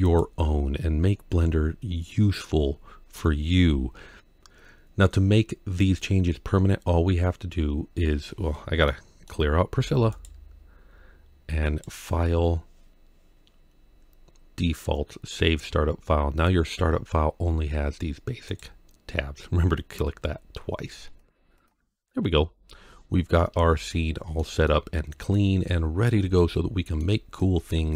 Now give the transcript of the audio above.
your own and make Blender useful for you. Now, to make these changes permanent, all we have to do is, well, I gotta clear out Priscilla and File, Default, Save Startup File. Now your startup file only has these basic tabs. Remember to click that twice. There we go. We've got our scene all set up and clean and ready to go so that we can make cool things